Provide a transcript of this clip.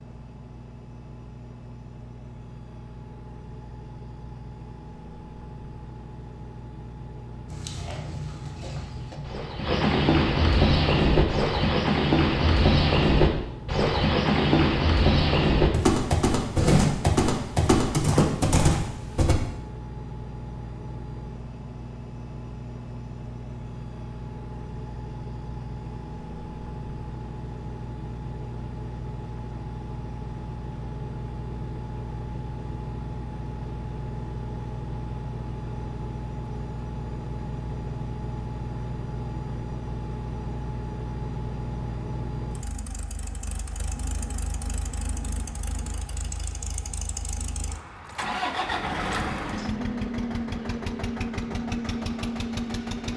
(no speech)